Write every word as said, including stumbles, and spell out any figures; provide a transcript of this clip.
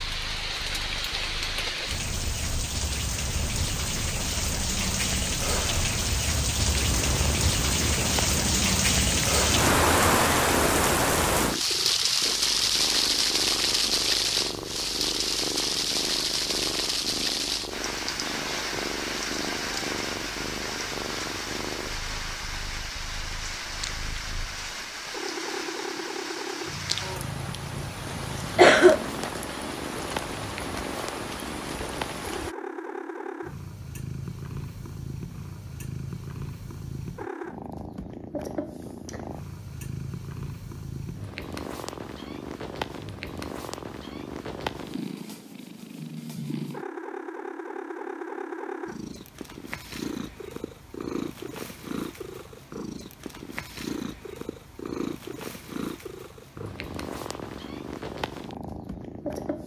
(no speech)